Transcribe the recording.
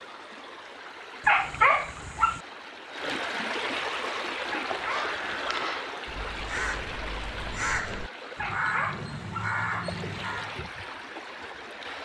(no speech)